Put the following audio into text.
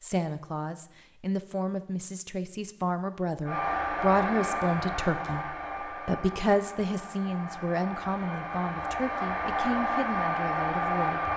Santa Claus, in the form of Mrs. Tracy's farmer brother, brought her a splendid turkey. But because the Hessians were uncommonly fond of turkey, it came hidden under a load of wood.